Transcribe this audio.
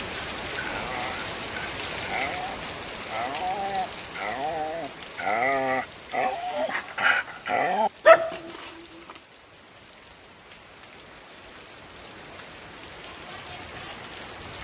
(no speech)